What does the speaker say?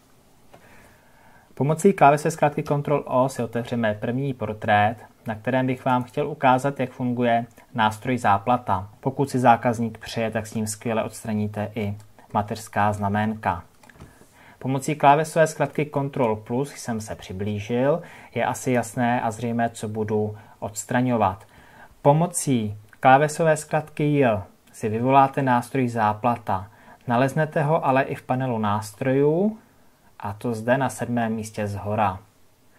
Pomocí klávesy zkrátky Ctrl-O si otevřeme první portrét, na kterém bych vám chtěl ukázat, jak funguje nástroj záplata. Pokud si zákazník přeje, tak s ním skvěle odstraníte i mateřská znaménka. Pomocí klávesové zkratky Ctrl+ jsem se přiblížil. Je asi jasné a zřejmé, co budu odstraňovat. Pomocí klávesové zkratky J si vyvoláte nástroj záplata. Naleznete ho ale i v panelu nástrojů, a to zde na 7. místě zhora.